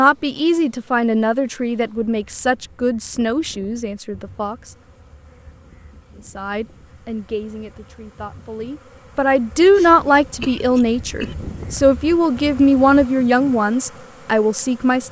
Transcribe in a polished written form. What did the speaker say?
"Not be easy to find another tree that would make such good snowshoes," answered the Fox. He sighed, and gazing at the tree thoughtfully, "But I do not like to be ill natured, so if you will give me one of your young ones I will seek my